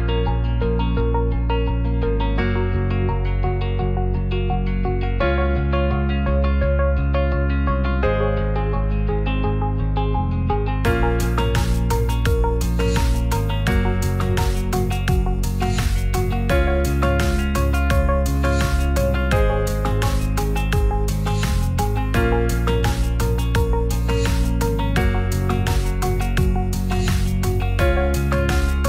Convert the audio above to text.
(no speech)